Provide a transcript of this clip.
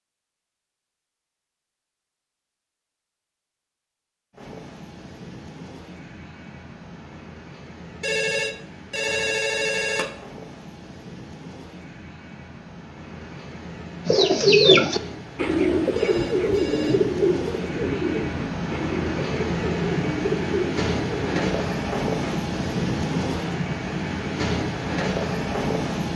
(no speech)